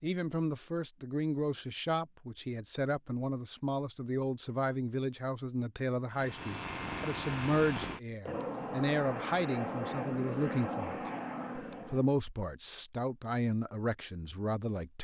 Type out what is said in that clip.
Even from the first, the greengrocer's shop, which he had set up in one of the smallest of the old surviving village houses in the tail of the high street, had a submerged air, an air of hiding from something that was looking for it. For the most part, stout iron erections rather like